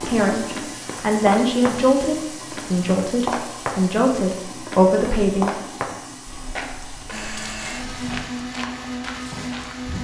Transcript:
parent, and then she had jolted and jolted and jolted over the paving.